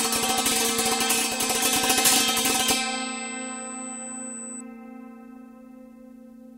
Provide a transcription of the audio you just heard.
(no speech)